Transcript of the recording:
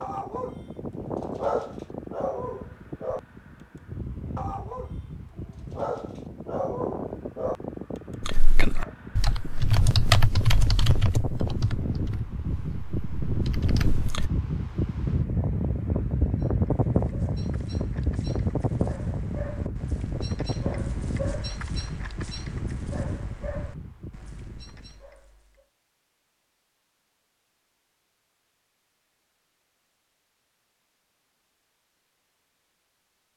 (no speech)